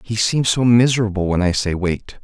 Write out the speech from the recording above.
He seems so miserable when I say wait.